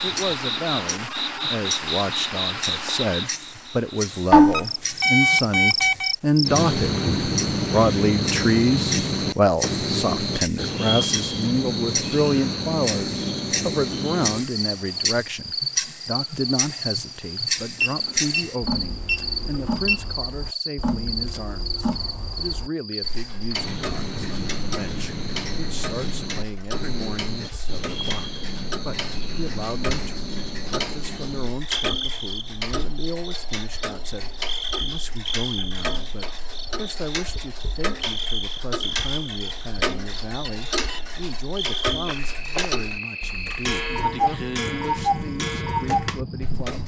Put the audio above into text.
It was a valley, as Watchdog had said, but it was level and sunny and dotted with broad-leaved trees, while soft tender grasses mingled with brilliant flowers covered the ground in every direction. Dot did not hesitate, but dropped through the opening, and the Prince caught her safely in his arms. It is really a big music box under the bench, which starts playing every morning at 7 o'clock. But he allowed them to breakfast from their own stock of food, and when the meal was finished, Dot said, "I must be going now, but first I wish to thank you for the pleasant time we have had in your valley. We enjoyed the clowns very much indeed." "Flippity foolish things!" agreed Flippity Flop.